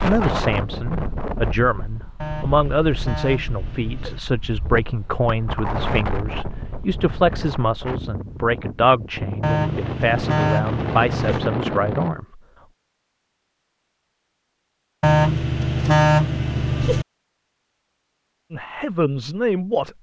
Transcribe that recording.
Another Samson, a German, among other sensational feats such as breaking coins with his fingers, used to flex his muscles and break a dog chain that had been fastened around the biceps of his right arm. In heaven's name, what